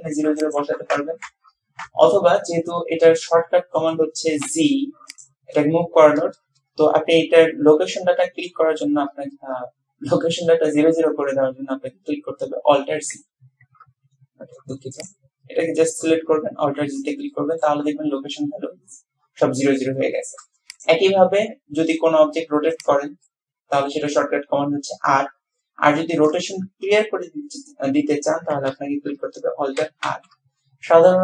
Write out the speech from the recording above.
00 বসাতে পারবেন, অথবা যেহেতু এটার শর্টকাট কমান্ড হচ্ছে জি, এটা মুভ করানোর, তো আপনি এটার লোকেশন ডাটা ক্লিক করার জন্য আপনাকে লোকেশন ডাটা 00 করে দেওয়ার জন্য আপনাকে ক্লিক করতে হবে অল্টার জি। দুঃখিত, এটাকে জাস্ট সিলেক্ট করবেন, অল্টার জি তে ক্লিক করবেন, তাহলে দেখবেন লোকেশন ভ্যালু সব 00 হয়ে গেছে। একইভাবে যদি কোনো অবজেক্ট রোটেট করেন তাহলে সেটা শর্টকাট কমান্ড হচ্ছে আর, আর যদি রোটেশন ক্লিয়ার করে দিতে চান তাহলে আপনাকে ক্লিক করতে হবে অল্টার আর। সাধারণত